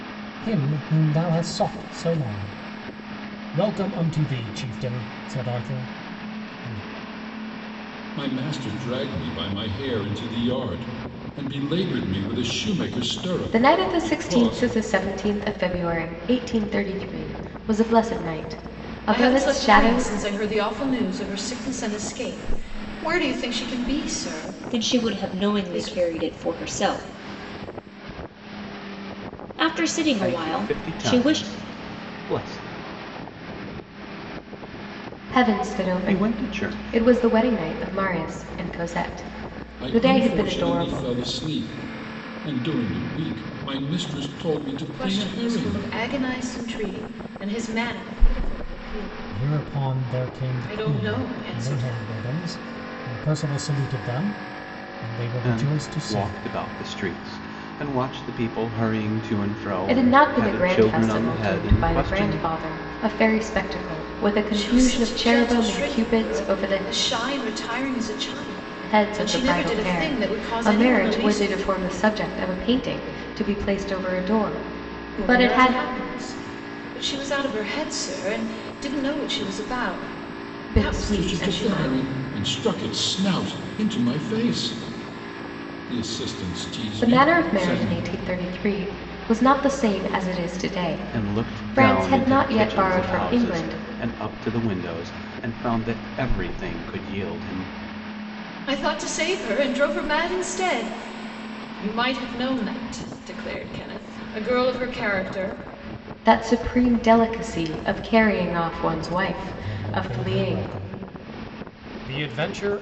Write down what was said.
him whom thou hast sought so long. Welcome unto thee, chieftain, said Arthur. My master dragged me by my hair into the yard, and belabored me with a shoemaker's stirrup. The night of the 16th to the 17th of February, 1833, was a blessed night. I haven't slept shadows since I heard the awful news of her sickness and escape. Where do you think she can be, sir? Then she would have knowingly carried it for herself. After sitting a while, she wished... Bless. Heaven stood open. He went to church. It was the wedding night of Marius and Cosette. The day had been adorable. I fell asleep, and during the week, my mistress told me to please Harry. Full of agonized entreaty, and his manner. Hereupon there came the queen, and they had ribbons, and Percival saluted them, and they were rejoiced to see. Walked about the streets, and watched the people hurrying to and fro. It had not been a grand festival doomed by the grandfather, a fairy spectacle, with a confusion of cherubim and cupids over the shy and retiring as a child. Heads of the bridal pair, a marriage worthy to form the subject of a painting to be placed over a door. But it had... But she was out of her head, sir, and didn't know what she was about. Bit sweet as she might. And struck its snout into my face. The assistants teased the manner of marriage in 1833 was not the same as it is today. And France had not yet borrowed from England, and up to the windows, and found that everything could yield him. I thought to save her, and drove her mad instead. You might have known that, declared Kenneth. A girl of her character. That supreme delicacy of carrying off one's wife, of fleeing. The Adventure